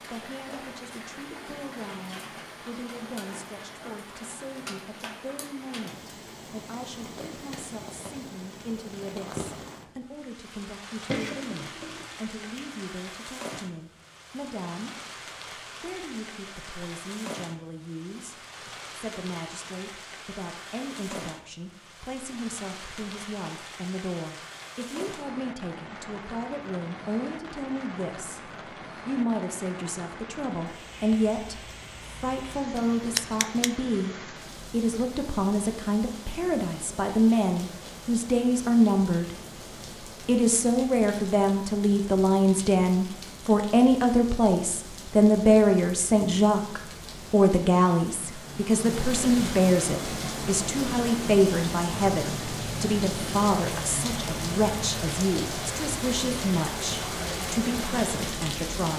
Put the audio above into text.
The hand which has retreated for a while will be again stretched forth to save me at the very moment that I shall think myself sinking into the abyss, in order to conduct you to the room, and to leave you there to talk to me. Madame, where do you keep the poison you generally use? Said the magistrate, without any introduction, placing himself between his wife and the door. If you had me taken to a private room only to tell me this, you might have saved yourself the trouble, and yet, frightful though this spot may be, it is looked upon as a kind of paradise by the men whose days are numbered. It is so rare for them to leave the lion's den for any other place than the barrier Saint Jacques or the galleys, because the person who bears it is too highly favored by heaven to be the father of such a wretch as you. Mistress wishes much to be present at the trial.